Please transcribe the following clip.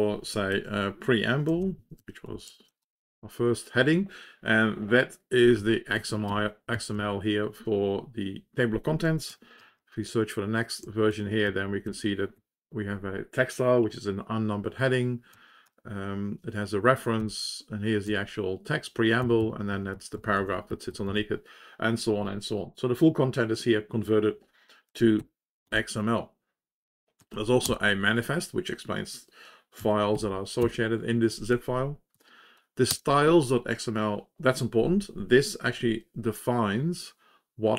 or say preamble, which was our first heading, and that is the XML here for the table of contents. If we search for the next version here, then we can see that we have a textile, which is an unnumbered heading. It has a reference, and here's the actual text preamble, and then that's the paragraph that sits underneath it, and so on and so on. So the full content is here converted to XML. There's also a manifest, which explains files that are associated in this zip file. The styles.xml, that's important. This actually defines what